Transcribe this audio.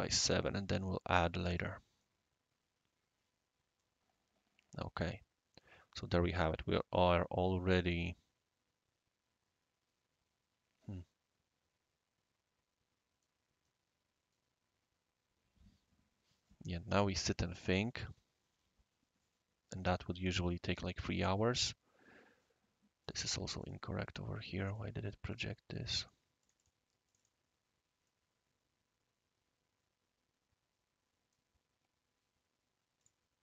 by 7, and then we'll add later. Okay, so there we have it. We are already yeah, now we sit and think, and that would usually take like 3 hours. This is also incorrect over here. Why did it project this?